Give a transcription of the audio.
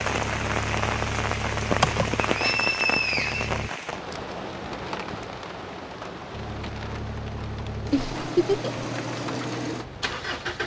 (no speech)